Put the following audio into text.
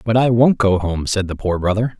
"But I won't go home," said the poor brother.